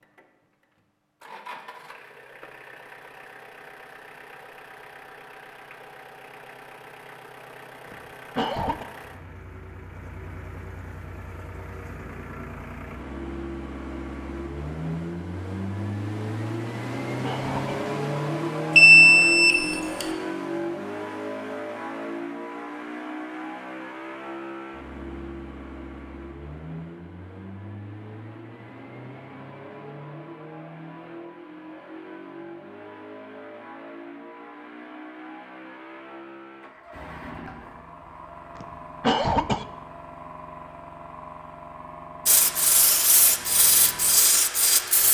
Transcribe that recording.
(no speech)